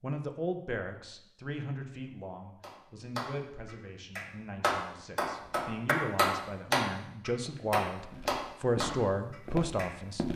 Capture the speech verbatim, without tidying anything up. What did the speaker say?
One of the old barracks, three hundred feet long, was in good preservation in nineteen oh six, being utilized by the owner, Joseph Wild, for a store, post office,